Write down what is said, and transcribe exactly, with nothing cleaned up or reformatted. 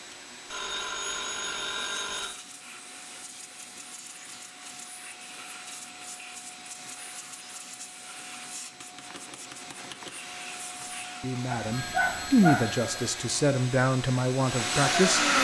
You, madam, do me the justice to set him down to my want of practice.